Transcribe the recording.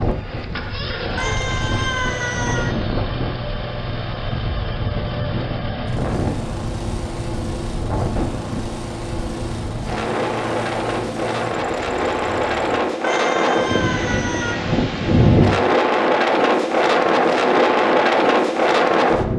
(no speech)